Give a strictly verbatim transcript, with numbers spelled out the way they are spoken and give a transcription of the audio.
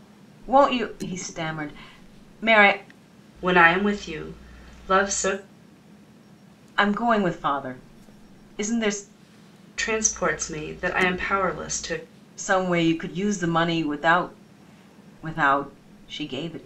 Won't you, he stammered, Mary... When I am with you, love so... I'm going with father. Isn't there... transports me that I am powerless to... Some way you could use the money without... Without... She gave it